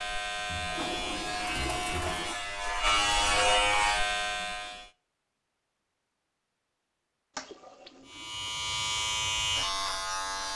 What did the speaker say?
(no speech)